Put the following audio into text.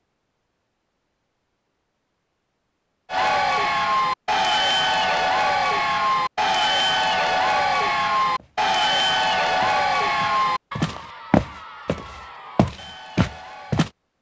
(no speech)